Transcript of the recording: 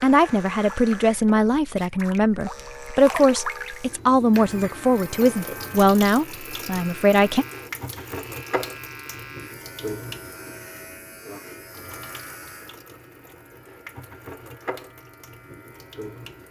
And I've never had a pretty dress in my life that I can remember. But of course, it's all the more to look forward to, isn't it? Well now, I'm afraid I can't.